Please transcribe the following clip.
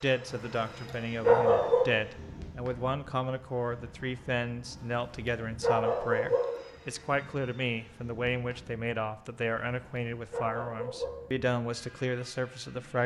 Dead, said the doctor, bending over him. Dead. And with one common accord, the three friends knelt together in silent prayer. It's quite clear to me, from the way in which they made off, that they are unacquainted with firearms. What we had done was to clear the surface of the fragment